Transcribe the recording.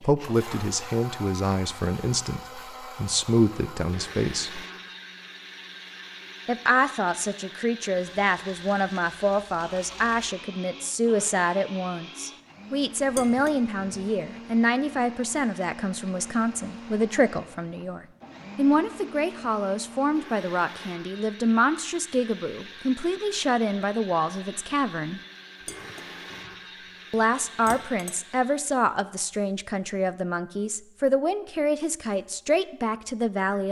Pope lifted his hand to his eyes for an instant and smoothed it down his face. If I thought such a creature as that was one of my forefathers, I should commit suicide at once. We eat several million pounds a year, and 95% of that comes from Wisconsin, with a trickle from New York. In one of the great hollows formed by the rock candy lived a monstrous gigaboo, completely shut in by the walls of its cavern. The last our prince ever saw of the strange country of the monkeys, for the wind carried his kite straight back to the valley